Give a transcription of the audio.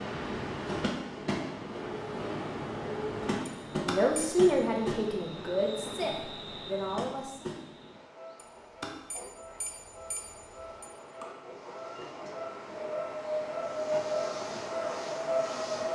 No sooner had he taken a good sip than all of us